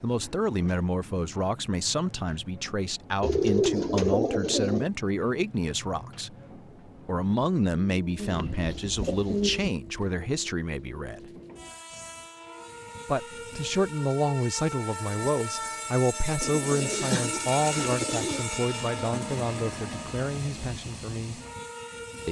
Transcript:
The most thoroughly metamorphosed rocks may sometimes be traced out into unaltered sedimentary or igneous rocks, or among them may be found patches of little change where their history may be read. But to shorten the long recital of my woes, I will pass over in silence all the artifacts employed by Don Fernando for declaring his passion for me